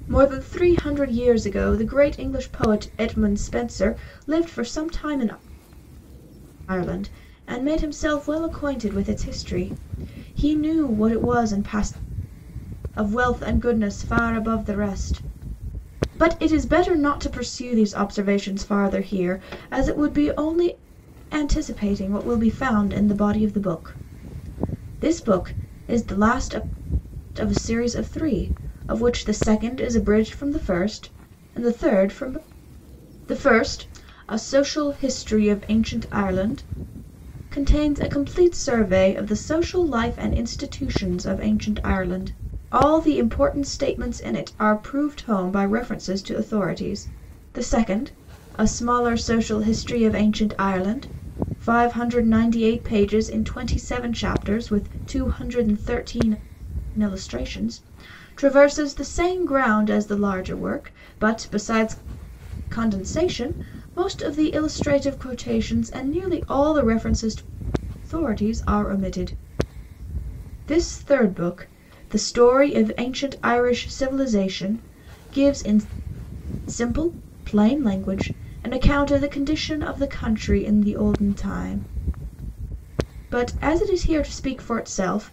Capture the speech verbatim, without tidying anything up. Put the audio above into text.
More than three hundred years ago, the great English poet Edmund Spenser lived for some time in Ireland, and made himself well acquainted with its history. He knew what it was and passed of wealth and goodness far above the rest. But it is better not to pursue these observations farther here, as it would be only anticipating what will be found in the body of the book. This book is the last of a series of three, of which the second is abridged from the first, and the third from the first, A Social History of Ancient Ireland, contains a complete survey of the social life and institutions of ancient Ireland. All the important statements in it are proved home by references to authorities. The second, A Smaller Social History of Ancient Ireland, five hundred ninety-eight pages in twenty-seven chapters with two hundred thirteen illustrations, traverses the same ground as the larger work, but, besides condensation, most of the illustrative quotations and nearly all the references to authorities are omitted. This third book, The Story of Ancient Irish Civilization, gives in simple, plain language an account of the condition of the country in the olden time. But as it is here to speak for itself,